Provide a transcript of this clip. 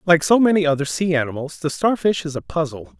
Like so many other sea animals, the starfish is a puzzle.